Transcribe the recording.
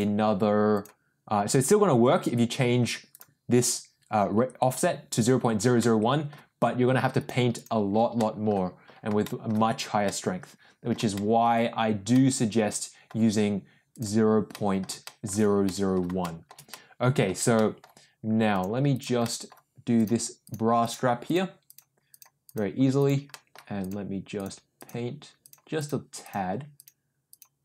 another, so it's still going to work if you change this offset to 0.001, but you're going to have to paint a lot more and with a much higher strength, which is why I do suggest using 0.001. Okay, so now let me just do this bra strap here very easily, and let me just paint just a tad.